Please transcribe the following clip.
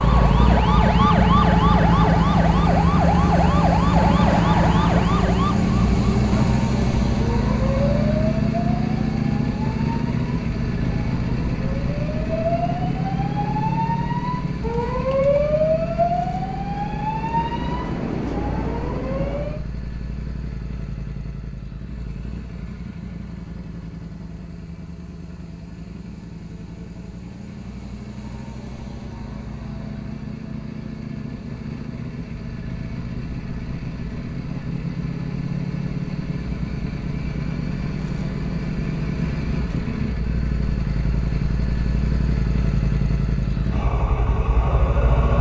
(no speech)